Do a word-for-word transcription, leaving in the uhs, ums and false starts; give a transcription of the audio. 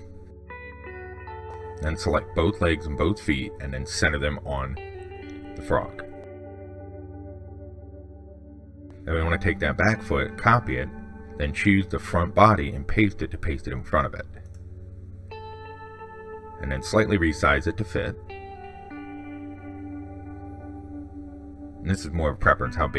And select both legs and both feet, and then center them on the frog. Then we want to take that back foot, copy it, then choose the front body and paste it to paste it in front of it. And then slightly resize it to fit. And this is more of a preference how big